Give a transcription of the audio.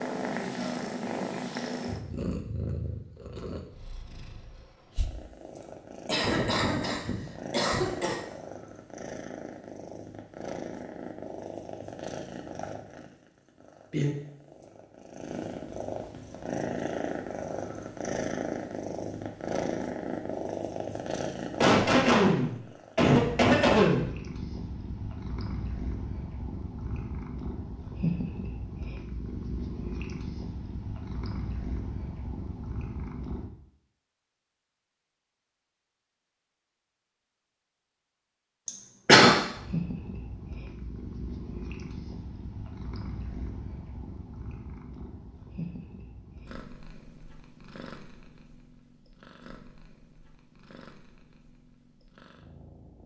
Bien.